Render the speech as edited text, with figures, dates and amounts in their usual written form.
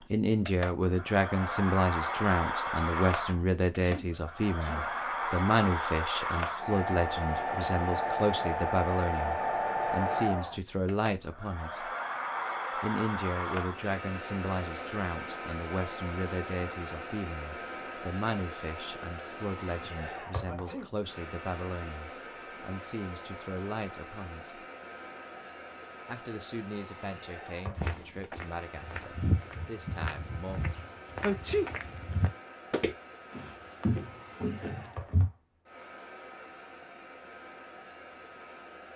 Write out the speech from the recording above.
In India, where the dragon symbolizes drought and the western river deities are female, the Manu fish and flood legend resembles closely the Babylonian and seems to throw light upon it. In India, where the dragon symbolizes drought and the western river deities are female, the Manu fish and flood legend resembles closely the Babylonian and seems to throw light upon it. After the Sudanese adventure came a trip to Madagascar, this time more.